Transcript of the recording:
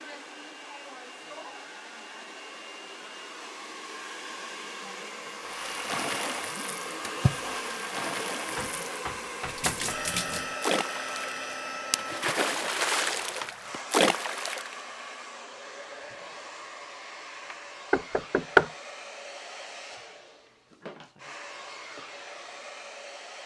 (no speech)